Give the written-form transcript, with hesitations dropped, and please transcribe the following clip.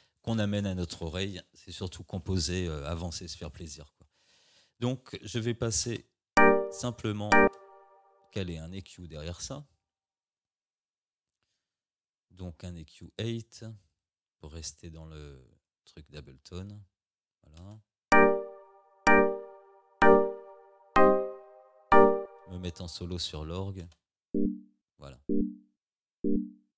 qu'on amène à notre oreille. C'est surtout composer, avancer, se faire plaisir, quoi. Donc, je vais passer simplement caler un EQ derrière ça. Donc, un EQ 8 pour rester dans le truc d'Ableton. Voilà. Me mettre en solo sur l'orgue. Voilà.